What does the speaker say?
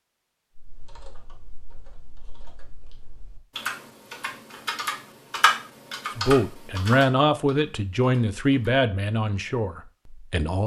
boat and ran off with it to join the 3 bad men on shore, and all